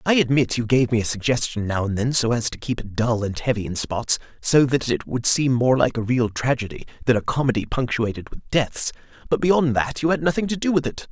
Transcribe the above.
I admit you gave me a suggestion now and then so as to keep it dull and heavy in spots, so that it would seem more like a real tragedy than a comedy punctuated with deaths. But beyond that, you had nothing to do with it.